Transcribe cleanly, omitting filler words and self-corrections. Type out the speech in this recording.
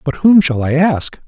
But whom shall I ask?